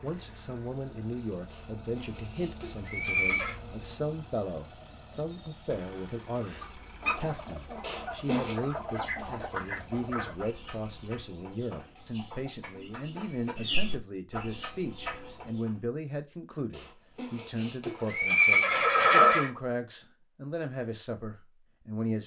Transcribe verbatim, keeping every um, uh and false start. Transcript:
Once some woman in New York had ventured to hint something to him of some fellow, some affair with an artist, Casti. She had linked this Casti with V.V.'s Red Cross nursing in Europe. Listened patiently and even attentively to this speech, and when Billy had concluded, he turned to the corporal and said, "Get to him, Craggs, and let him have his supper. And when he has